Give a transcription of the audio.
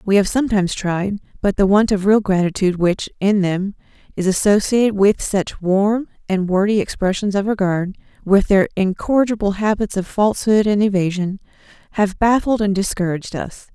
we have sometimes tried, but the want of real gratitude which, in them, is associated with such warm and wordy expressions of regard, with their incorrigible habits of falsehood and evasion, have baffled and discouraged us.